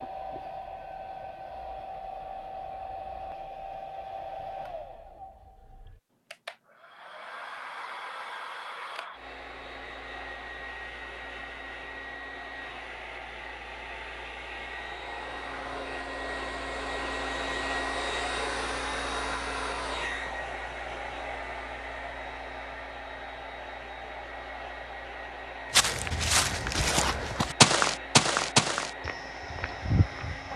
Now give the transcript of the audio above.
(no speech)